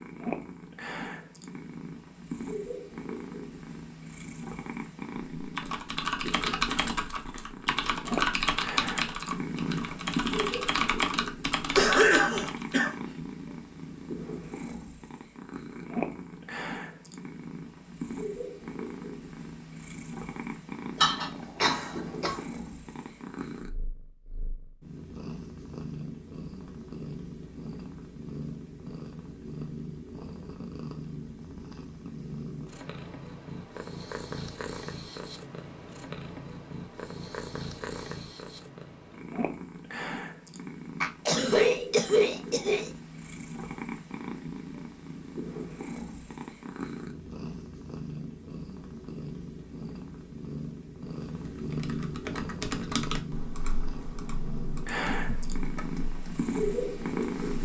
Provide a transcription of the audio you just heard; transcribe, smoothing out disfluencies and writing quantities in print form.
(no speech)